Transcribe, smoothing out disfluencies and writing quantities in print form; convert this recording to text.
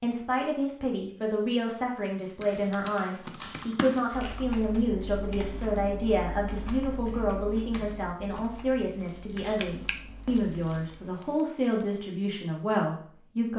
In spite of his pity for the real suffering displayed in her eyes, he could not help feeling amused over the absurd idea of this beautiful girl believing herself in all seriousness to be ugly. "Scheme of yours for the wholesale distribution of wealth. You've